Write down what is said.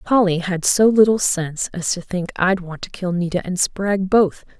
Polly had so little sense as to think I'd want to kill Nita and Sprague both,